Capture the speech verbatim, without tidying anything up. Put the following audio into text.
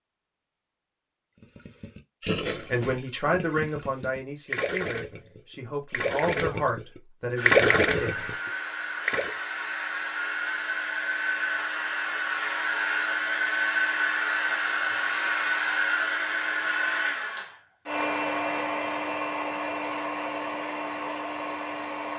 And when he tried the ring upon Dionysia's finger, she hoped with all her heart that it would not fit.